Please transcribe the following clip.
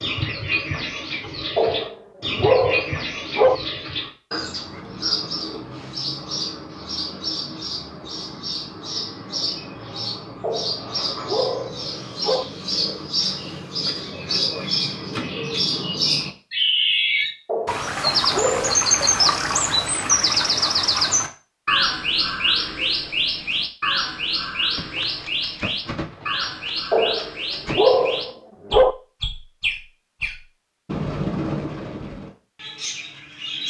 (no speech)